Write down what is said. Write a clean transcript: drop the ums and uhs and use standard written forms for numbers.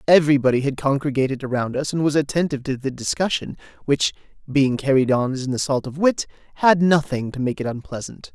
Everybody had congregated around us and was attentive to the discussion, which, being carried on as an assault of wit, had nothing to make it unpleasant.